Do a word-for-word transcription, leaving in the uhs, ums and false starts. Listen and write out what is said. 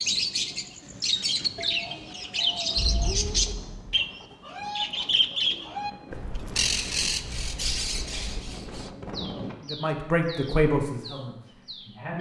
That might break the Quabos' helmet.